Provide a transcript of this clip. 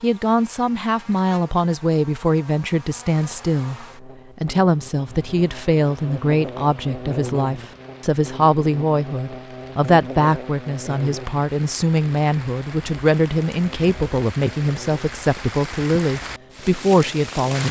He had gone some half-mile upon his way before he ventured to stand still and tell himself that he had failed in the great object of his life, of his hobbledehoyhood, of that backwardness on his part in assuming manhood which had rendered him incapable of making himself acceptable to Lily before she had fallen